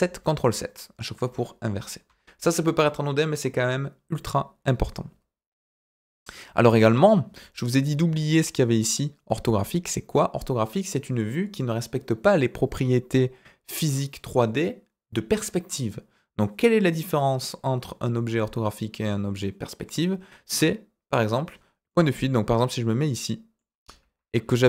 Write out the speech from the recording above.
7, CTRL 7, à chaque fois pour inverser. Ça peut paraître anodin, mais c'est quand même ultra important. Alors également, je vous ai dit d'oublier ce qu'il y avait ici. Orthographique, c'est quoi? Orthographique, c'est une vue qui ne respecte pas les propriétés physiques 3D de perspective. Donc, quelle est la différence entre un objet orthographique et un objet perspective? C'est, par exemple, point de fuite. Donc, par exemple, si je me mets ici et que